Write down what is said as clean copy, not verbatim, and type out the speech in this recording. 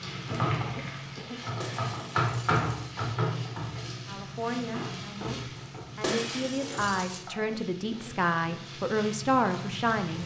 California. And his serious eyes turned to the deep sky where early stars were shining.